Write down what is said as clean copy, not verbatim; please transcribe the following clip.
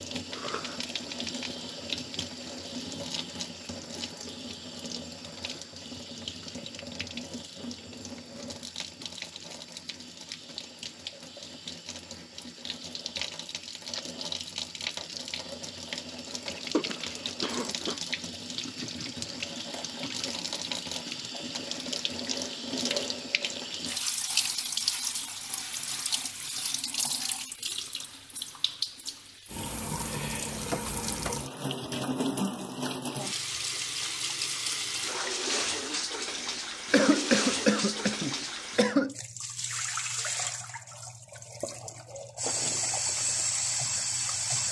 (no speech)